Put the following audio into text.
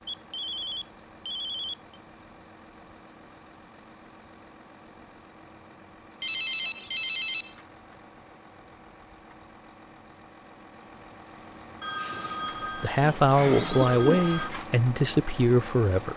The half hour will fly away and disappear forever.